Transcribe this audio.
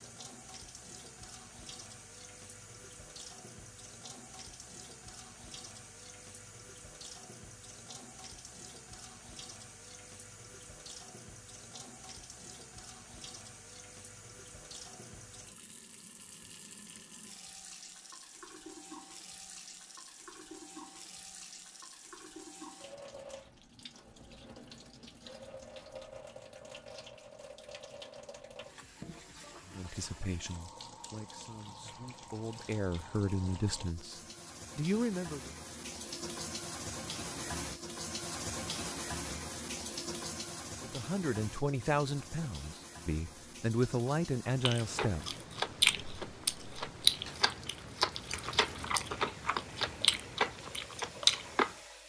Anticipation, like some sweet old air heard in the distance. Do you remember? With 120,000 pounds, and with a light and agile step.